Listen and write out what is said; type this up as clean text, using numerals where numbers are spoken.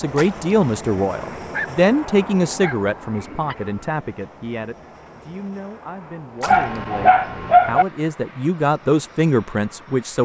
"A great deal, Mr. Royal." Then, taking a cigarette from his pocket and tapping it, he added, "Do you know, I've been wondering of late how it is that you got those fingerprints which so